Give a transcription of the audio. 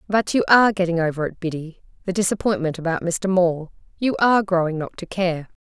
But you are getting over it, Biddy. The disappointment about Mr. Moore. You are growing not to care.